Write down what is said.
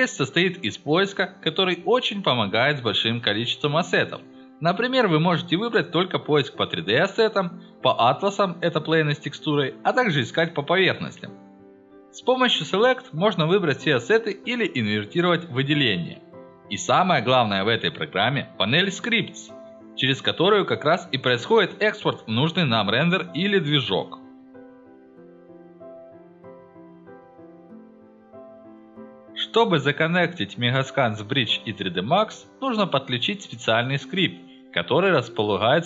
Тест состоит из поиска, который очень помогает с большим количеством ассетов. Например, вы можете выбрать только поиск по 3D ассетам, по атласам, это плейны с текстурой, а также искать по поверхностям. С помощью Select можно выбрать все ассеты или инвертировать выделение. И самое главное в этой программе – панель Scripts, через которую как раз и происходит экспорт в нужный нам рендер или движок. Чтобы законнектить Megascans Bridge и 3D Max, нужно подключить специальный скрипт, который располагается